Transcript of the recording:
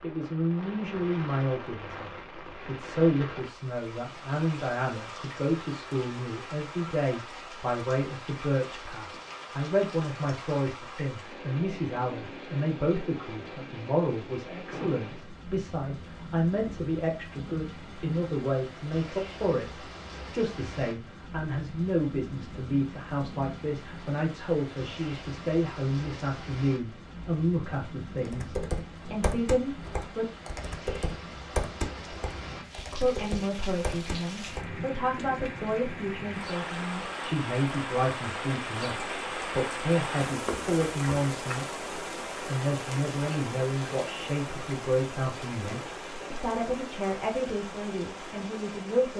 It was an unusually mild winter, with so little snow that Anne and Diana could go to school new every day by way of the birch path. I read one of my stories to Tim and Mrs. Allen, and they both agreed that the moral was excellent. Besides, I meant to be extra good in other ways to make up for it. Just the same, Anne has no business to leave the house like this when I told her she was to stay home this afternoon and look after things. And Susan, quote any more poetry to him. We'll talk about the glorious future and children. She may be bright and sweet enough, but her head is full of nonsense, and there's never any knowing what shape it will break out in you. He sat up in the chair every day for a week, and he was